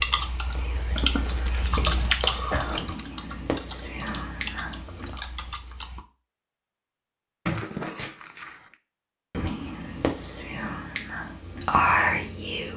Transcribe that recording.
Are you